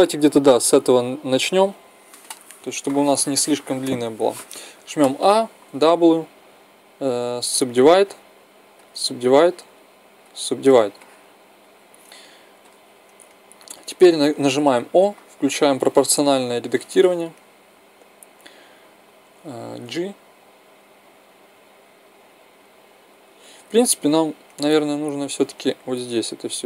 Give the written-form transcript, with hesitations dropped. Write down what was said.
Давайте где-то, да, с этого начнем. То есть, чтобы у нас не слишком длинная была. Жмем A, W, Subdivide, Subdivide, Subdivide. Теперь нажимаем O, включаем пропорциональное редактирование. G. В принципе, нам, наверное, нужно все-таки вот здесь это все